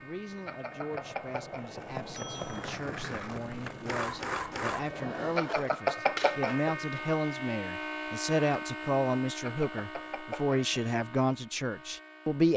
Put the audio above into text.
The reason of George Bascom's absence from church that morning was that after an early breakfast he had mounted Helen's mare and set out to call on Mr. Hooker before he should have gone to church. "It will be